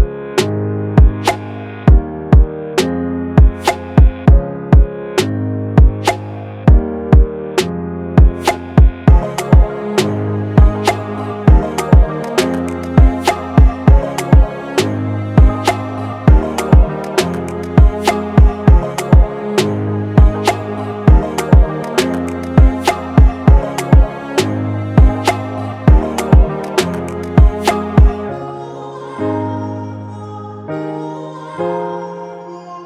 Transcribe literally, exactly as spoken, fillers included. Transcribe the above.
(no speech)